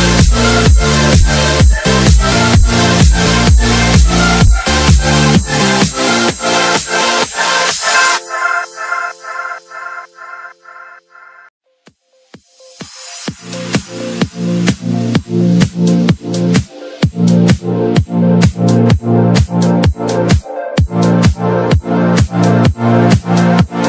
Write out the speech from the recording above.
(no speech)